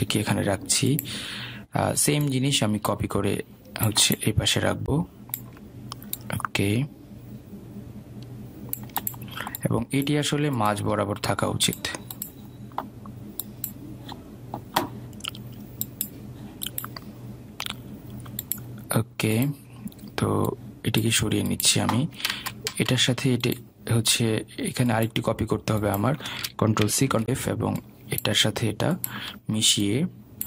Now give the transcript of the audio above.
কি এখানে রাখছি, সেম জিনিস আমি কপি করে হচ্ছে এই পাশে রাখবো। ওকে, এবং এটি আসলে মাঝ বরাবর থাকা উচিত। ওকে, তো এটিকে সরিয়ে নিচ্ছি আমি। এটার সাথে এটি হচ্ছে এখানে আরেকটি কপি করতে হবে আমার, Ctrl+C Ctrl+F, এবং এটার সাথে এটা মিশিয়ে